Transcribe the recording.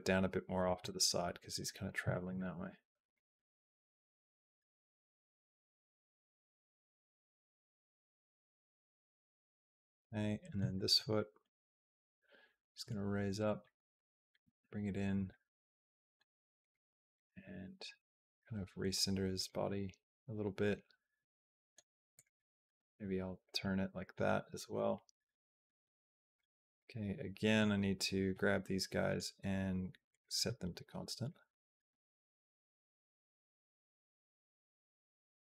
down a bit more off to the side because he's kind of traveling that way. Okay, and then this foot, he's going to raise up, bring it in, and kind of recenter his body a little bit. Maybe I'll turn it like that as well. Okay, again, I need to grab these guys and set them to constant.